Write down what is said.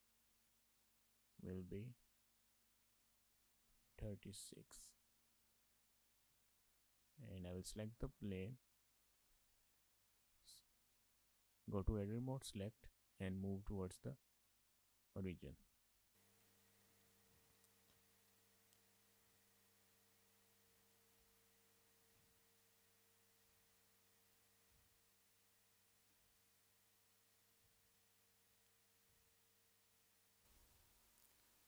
will be 36, and I will select the plane, go to edit mode, select, and move towards the origin.